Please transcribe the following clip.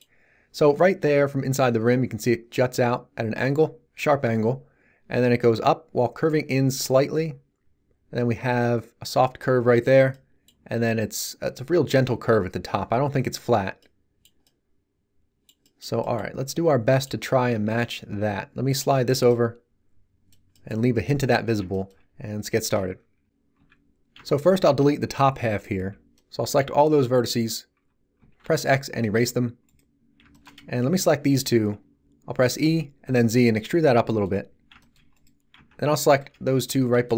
So right there from inside the rim, you can see it juts out at an angle, sharp angle, and then it goes up while curving in slightly. And then we have a soft curve right there, and then it's a real gentle curve at the top. I don't think it's flat. So all right, let's do our best to try and match that. Let me slide this over and leave a hint of that visible, and let's get started. So first I'll delete the top half here. So I'll select all those vertices, press X and erase them. And let me select these two. I'll press E and then Z and extrude that up a little bit. Then I'll select those two right below.